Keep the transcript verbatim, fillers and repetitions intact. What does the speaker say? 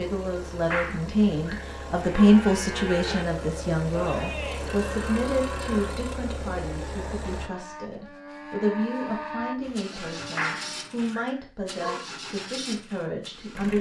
Bigelow's letter contained of the painful situation of this young girl was submitted to different parties who could be trusted, with a view of finding a person who might possess sufficient courage to undertake